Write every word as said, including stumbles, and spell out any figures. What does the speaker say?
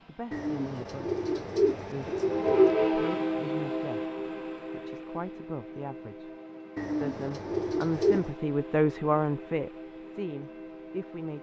The best thing in the book is David Givens' death, which is quite above the average. Says, um, and the sympathy with those who are unfit, seen, if we may